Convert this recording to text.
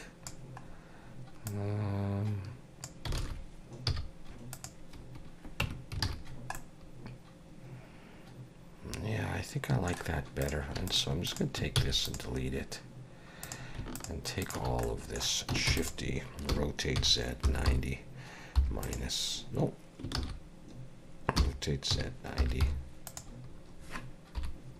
Yeah, I think I like that better. And so I'm just going to take this and delete it. And take all of this Shift-D, rotate Z 90 minus, nope, rotate Z 90.